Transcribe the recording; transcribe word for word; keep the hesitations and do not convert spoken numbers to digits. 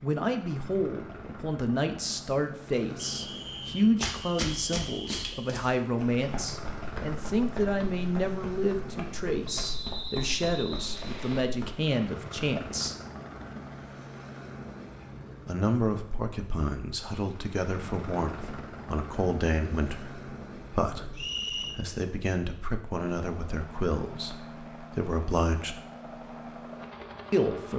When I behold upon the night's starred face huge cloudy symbols of a high romance, and think that I may never live to trace their shadows with the magic hand of chance. A number of porcupines huddled together for warmth on a cold day in winter, but as they began to prick one another with their quills, they were obliged for